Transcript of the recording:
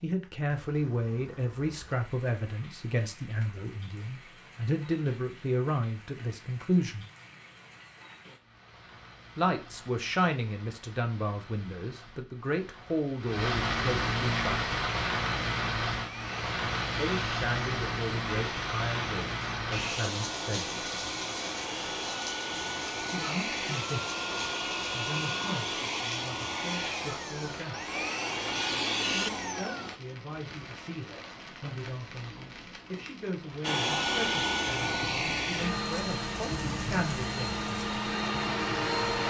He had carefully weighed every scrap of evidence against the Anglo-Indian, and had deliberately arrived at this conclusion. Lights were shining in Mr. Dunbar's windows, but the great hall door was closely shut. They were standing before the great iron gates of Clarence Bedford. His aunt came forth, and then the heart became like a hoarse whisper of doubt. We advise you to see her, said his aunt uncle. If she goes away in present circumstances, she's in dread of horrible scandal against you.